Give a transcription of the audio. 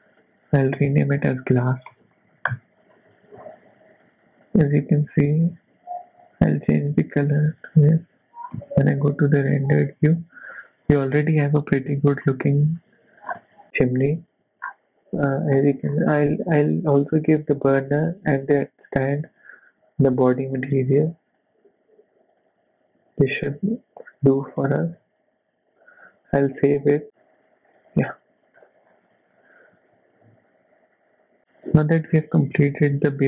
I'll rename it as glass. As you can see, I'll change the color to this. When I go to the rendered view, we already have a pretty good looking chimney. As you can, I'll also give the burner and the stand the body material. This should do for us. I'll save it. Yeah. Now that we have completed the